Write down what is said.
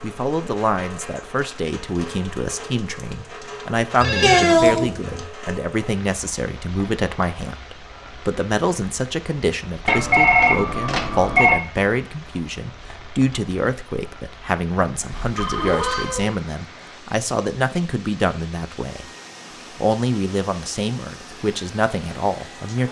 We followed the lines that first day till we came to a steam train, and I found the engine fairly good, and everything necessary to move it at my hand. But the metal's in such a condition of twisted, broken, faulted, and buried confusion due to the earthquake that, having run some hundreds of yards to examine them, I saw that nothing could be done in that way. Only we live on the same earth, which is nothing at all, a mere